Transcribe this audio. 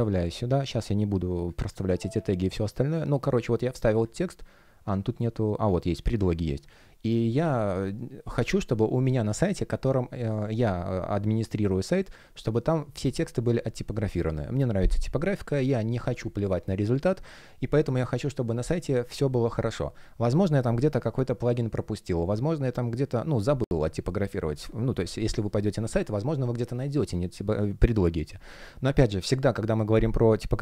Вставляю сюда. Сейчас я не буду проставлять эти теги и все остальное. Ну, короче, вот я вставил текст, тут нету... вот есть, предлоги есть. И я хочу, чтобы у меня на сайте, которым я администрирую сайт, чтобы там все тексты были оттипографированы. Мне нравится типографика, я не хочу плевать на результат, и поэтому я хочу, чтобы на сайте все было хорошо. Возможно, я там где-то какой-то плагин пропустил, возможно, я там где-то, забыл оттипографировать. То есть, если вы пойдете на сайт, возможно, вы где-то найдете предлоги эти. Но опять же, всегда, когда мы говорим про типографию,